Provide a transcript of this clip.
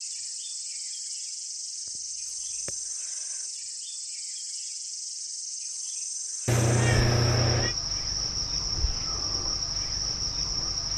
(no speech)